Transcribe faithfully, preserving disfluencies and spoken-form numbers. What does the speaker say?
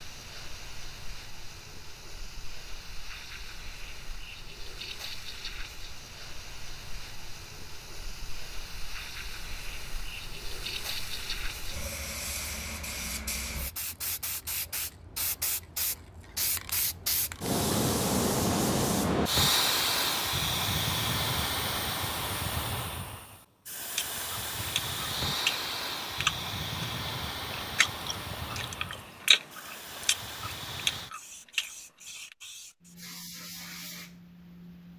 (no speech)